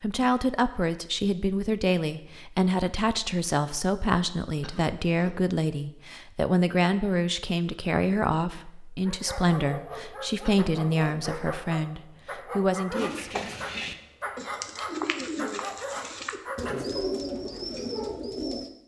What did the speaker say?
From childhood upwards she had been with her daily, and had attached herself so passionately to that dear good lady, that when the grand barouche came to carry her off into splendor, she fainted in the arms of her friend, who was indeed